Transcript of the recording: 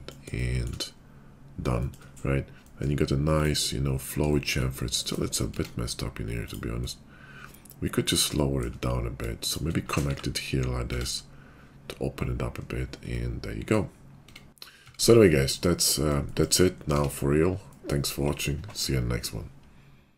and done, right? And you get a nice, you know, flowy chamfer. It's a bit messed up in here, to be honest. We could just lower it down a bit. So maybe connect it here like this to open it up a bit, and there you go. So anyway, guys, that's it now for real. Thanks for watching. See you in the next one.